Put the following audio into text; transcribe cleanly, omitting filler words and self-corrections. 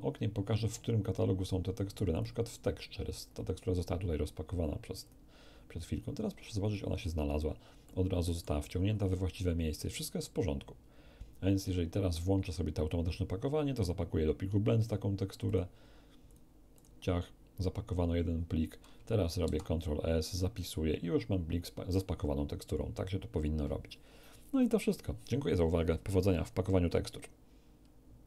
oknie pokażę, w którym katalogu są te tekstury, na przykład w tekście. Ta tekstura została tutaj rozpakowana przed chwilką. Teraz proszę zobaczyć, ona się znalazła. Od razu została wciągnięta we właściwe miejsce i wszystko jest w porządku. A więc jeżeli teraz włączę sobie to automatyczne pakowanie, to zapakuję do pliku blend taką teksturę. Ciach, zapakowano jeden plik. Teraz robię Ctrl+S, zapisuję i już mam plik ze spakowaną teksturą. Tak się to powinno robić. No i to wszystko. Dziękuję za uwagę. Powodzenia w pakowaniu tekstur.